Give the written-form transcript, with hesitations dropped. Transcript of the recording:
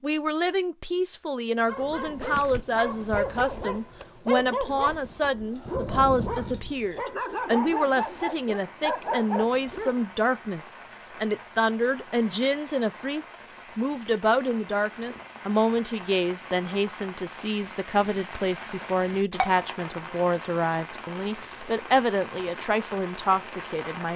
We were living peacefully in our golden palace as is our custom, when upon a sudden the palace disappeared, and we were left sitting in a thick and noisome darkness, and it thundered, and jinns and afrits moved about in the darkness. A moment he gazed, then hastened to seize the coveted place before a new detachment of boars arrived, but evidently a trifle intoxicated. My